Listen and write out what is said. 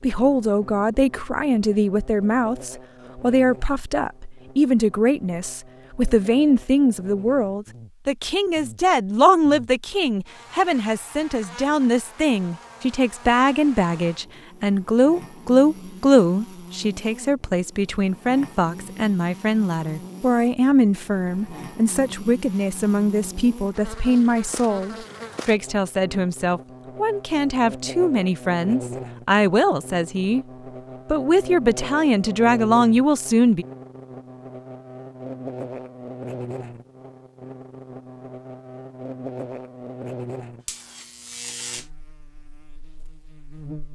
Behold, O God, they cry unto thee with their mouths, while they are puffed up, even to greatness, with the vain things of the world. The king is dead, long live the king! Heaven has sent us down this thing. She takes bag and baggage, and glue, glue, glue, she takes her place between friend Fox and my friend Ladder. For I am infirm, and such wickedness among this people doth pain my soul. Drakestail said to himself, One can't have too many friends. I will, says he. But with your battalion to drag along, you will soon be...